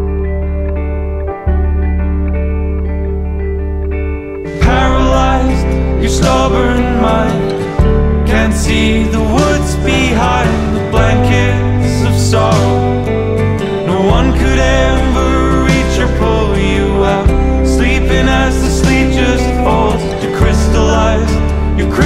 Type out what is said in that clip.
Paralyzed, your stubborn mind can't see the woods behind the blankets of sorrow. No one could ever reach or pull you out, sleeping as the sleep just falls to crystallize your